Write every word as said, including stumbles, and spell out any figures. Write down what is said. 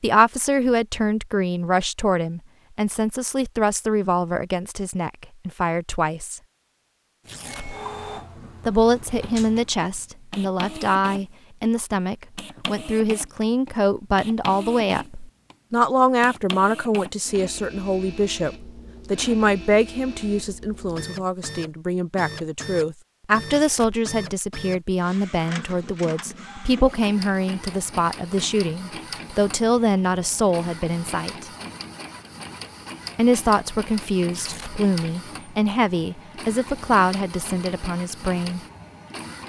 The officer, who had turned green, rushed toward him and senselessly thrust the revolver against his neck and fired twice. The bullets hit him in the chest, in the left eye, in the stomach, went through his clean coat buttoned all the way up. Not long after, Monica went to see a certain holy bishop, that she might beg him to use his influence with Augustine to bring him back to the truth. After the soldiers had disappeared beyond the bend toward the woods, people came hurrying to the spot of the shooting, though till then not a soul had been in sight. And his thoughts were confused, gloomy, and heavy, as if a cloud had descended upon his brain.